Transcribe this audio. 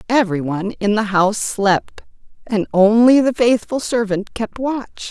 Everyone in the house slept, and only the faithful servant kept watch.